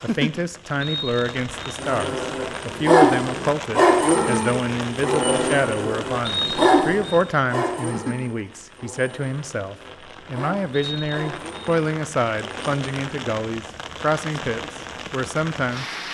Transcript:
the faintest tiny blur against the stars. A few of them occulted, as though an invisible shadow were upon him. 3 or 4 times in his many weeks, he said to himself, "Am I a visionary, toiling aside, plunging into gullies, crossing pits, where sometimes